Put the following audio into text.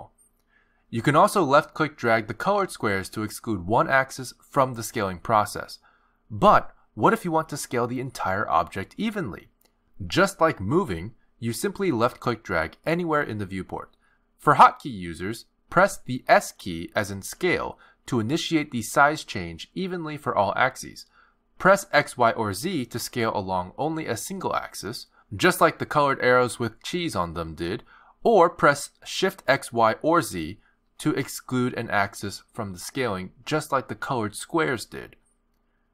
You can also left-click drag the colored squares to exclude one axis from the scaling process. But what if you want to scale the entire object evenly? Just like moving, you simply left-click drag anywhere in the viewport. For hotkey users, press the S key as in scale to initiate the size change evenly for all axes. Press X, Y, or Z to scale along only a single axis, just like the colored arrows with cheese on them did, or press Shift X, Y, or Z to exclude an axis from the scaling, just like the colored squares did.